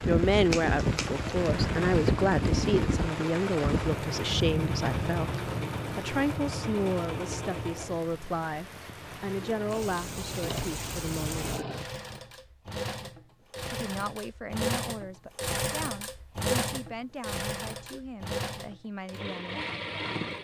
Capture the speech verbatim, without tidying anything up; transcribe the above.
Your men were out in full force, and I was glad to see that some of the younger ones looked as ashamed as I felt. A tranquil snore was Stuffy's sole reply, and a general laugh restored peace for the moment. He did not wait for any more orders, but sat down. When she bent down, he held to him that he might examine it.